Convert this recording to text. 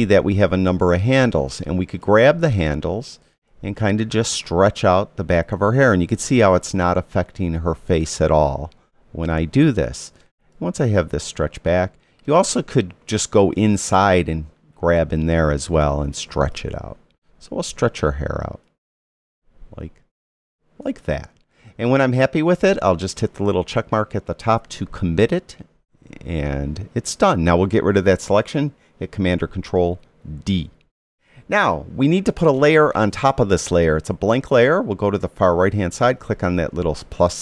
that we have a number of handles, and we could grab the handles and kind of just stretch out the back of her hair, and you can see how it's not affecting her face at all when I do this. Once I have this stretched back, you also could just go inside and grab in there as well and stretch it out. So we'll stretch her hair out like that. And when I'm happy with it, I'll just hit the little check mark at the top to commit it, and it's done. Now we'll get rid of that selection, hit Command or Control D. Now we need to put a layer on top of this layer. It's a blank layer. We'll go to the far right hand side, click on that little plus